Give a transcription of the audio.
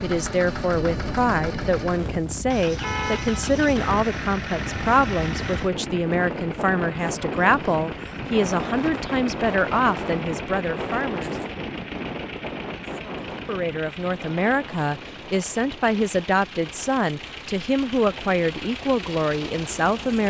It is therefore with pride that one can say that considering all the complex problems with which the American farmer has to grapple, he is 100 times better off than his brother farmers. The Liberator of North America is sent by his adopted son to him who acquired equal glory in South America.